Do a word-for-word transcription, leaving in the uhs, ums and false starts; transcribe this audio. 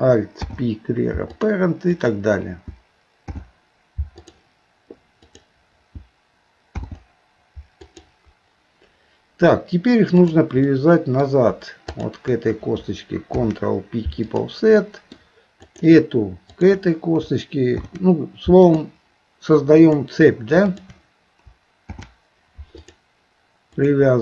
Alt-P, clear apparent и так далее. Так, теперь их нужно привязать назад. Вот к этой косточке Control-P, Keep Offset. Эту к этой косточке. Ну, словом, создаем цепь, да? Привязываем.